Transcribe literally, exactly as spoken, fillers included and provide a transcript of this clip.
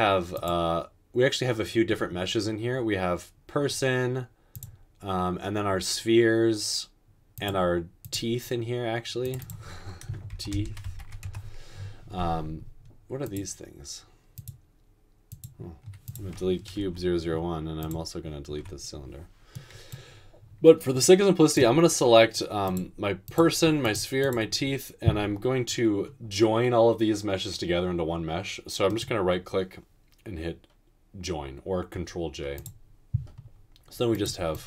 have uh, we actually have a few different meshes in here. We have person, um, and then our spheres and our teeth in here actually. Teeth. Um, what are these things? Oh, I'm gonna delete cube zero zero one, and I'm also gonna delete this cylinder. But for the sake of simplicity, I'm going to select um, my person, my sphere, my teeth, and I'm going to join all of these meshes together into one mesh. So I'm just going to right click and hit join or control J. So then we just have